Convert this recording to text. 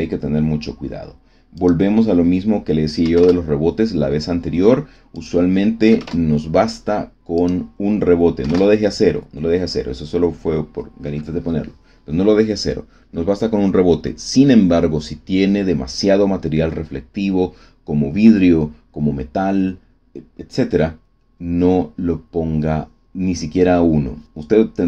hay que tener mucho cuidado. Volvemos a lo mismo que le decía yo de los rebotes la vez anterior. Usualmente nos basta con un rebote. No lo deje a cero, no lo deje a cero. Eso solo fue por ganitas de ponerlo. Pero no lo deje a cero. Nos basta con un rebote. Sin embargo, si tiene demasiado material reflectivo, como vidrio, como metal, etc., no lo ponga ni siquiera a 1. Usted